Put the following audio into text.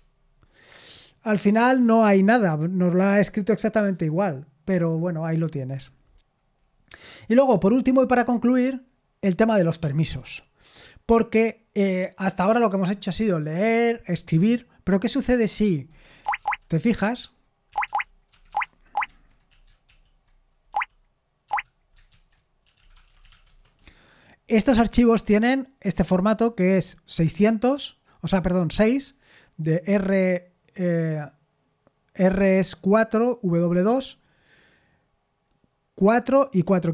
Al final no hay nada, nos lo ha escrito exactamente igual, pero bueno, ahí lo tienes. Y luego, por último y para concluir, el tema de los permisos. Porque hasta ahora lo que hemos hecho ha sido leer, escribir, pero ¿qué sucede si te fijas? Estos archivos tienen este formato que es 6 de RS4, W2, 4 y 4.